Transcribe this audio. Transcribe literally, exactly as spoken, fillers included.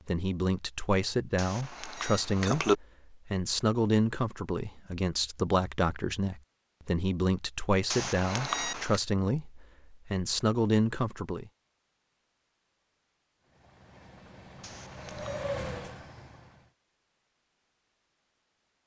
Then he blinked twice at Dal, trustingly, and snuggled in comfortably against the Black Doctor's neck. Then he blinked twice at Dal, trustingly, and snuggled in comfortably.